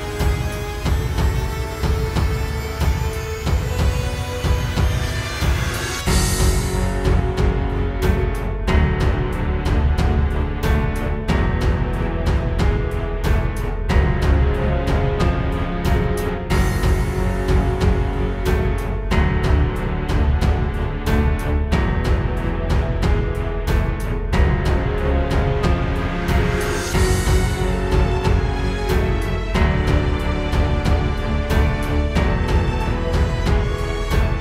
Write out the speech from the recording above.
(no speech)